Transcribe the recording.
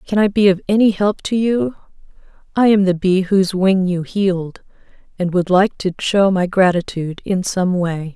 Can I be of any help to you? I am the bee whose wing you healed, and would like to show my gratitude in some way.